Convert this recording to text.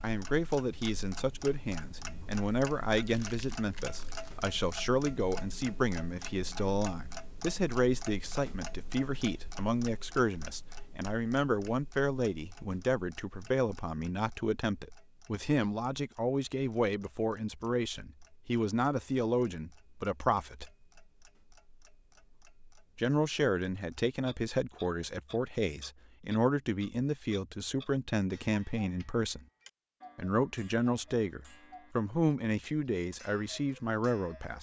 I am grateful that he is in such good hands, and whenever I again visit Memphis, I shall surely go and see Brigham if he is still alive." This had raised the excitement to fever heat among the excursionists, and I remember one fair lady who endeavored to prevail upon me not to attempt it. With him logic always gave way before inspiration. He was not a theologian, but a prophet. General Sheridan had taken up his headquarters at Fort Hays in order to be in the field to superintend the campaign in person, and wrote to General Stager, from whom in a few days I received my railroad pass.